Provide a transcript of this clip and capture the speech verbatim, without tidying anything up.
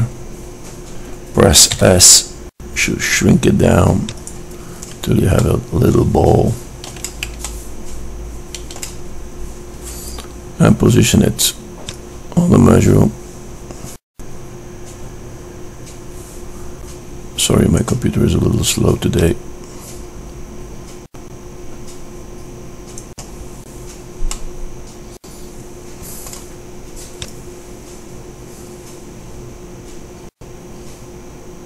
press S, should shrink it down till you have a little ball, and position it on the measure. Sorry, my computer is a little slow today.